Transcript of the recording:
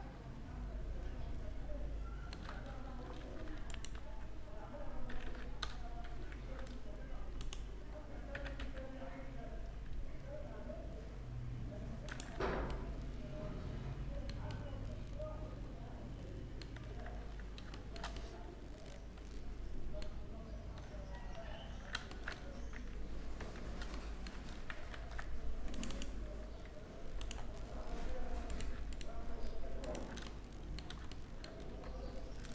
(no speech)